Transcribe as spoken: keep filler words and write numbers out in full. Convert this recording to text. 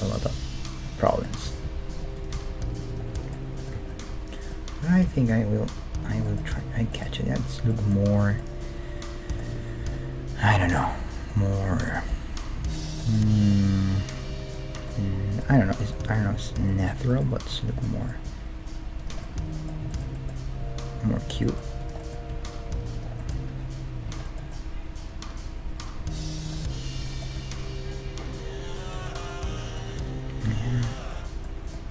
another province. I think I will I will try and catch it. Let's look more, I don't know, more mm, I don't know, it's, I don't know it's natural, but it's look more more cute.